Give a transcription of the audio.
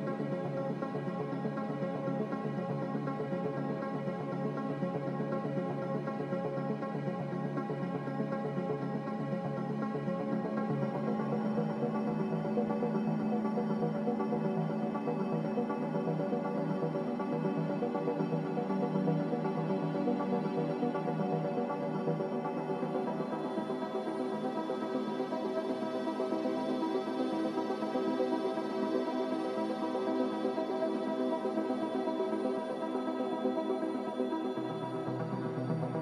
(no speech)